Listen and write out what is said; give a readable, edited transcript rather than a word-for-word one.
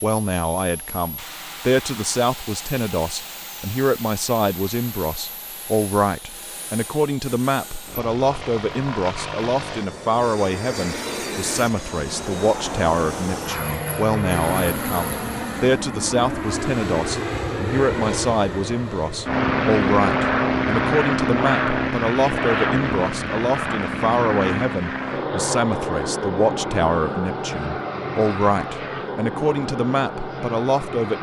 Well now, I had come. There to the south was Tenedos, and here at my side was Imbros. All right, and according to the map, but aloft over Imbros, aloft in a faraway heaven, was Samothrace, the watchtower of Neptune. Well now, I had come. There to the south was Tenedos, and here at my side was Imbros. All right, and according to the map, but aloft over Imbros, aloft in a faraway heaven, was Samothrace, the watchtower of Neptune. All right, and according to the map, but aloft over